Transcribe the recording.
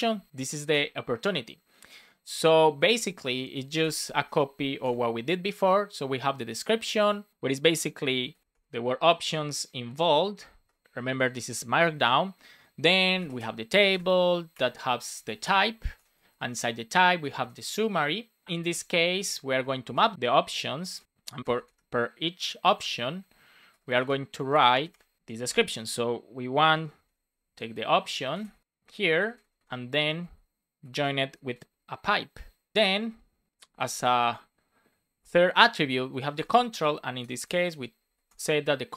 this is the opportunity. So basically, it's just a copy of what we did before. So we have the description, where is basically the word options involved. Remember, this is Markdown. Then we have the table that has the type. Inside the type, we have the summary. In this case, we are going to map the options. And per each option, we are going to write this description. So we want to take the option here and then join it with a pipe. Then, as a third attribute, we have the control. And in this case, we say that the